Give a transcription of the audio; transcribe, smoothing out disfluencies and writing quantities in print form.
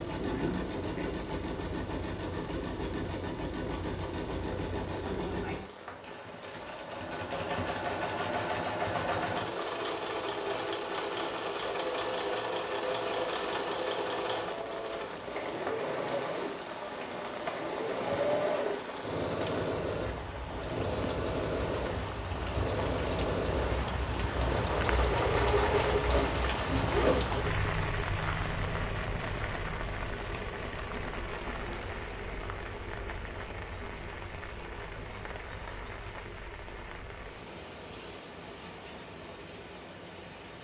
(no speech)